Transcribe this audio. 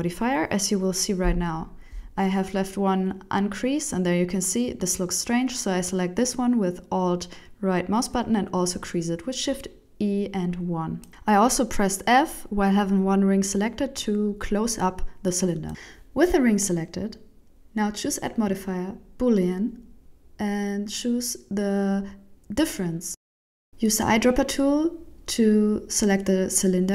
modifier. As you will see right now, I have left one uncrease, and there you can see this looks strange. So I select this one with Alt right mouse button and also crease it with Shift E and 1. I also pressed F while having one ring selected to close up the cylinder. With the ring selected, now choose Add Modifier, Boolean, and choose the difference. Use the eyedropper tool to select the cylinder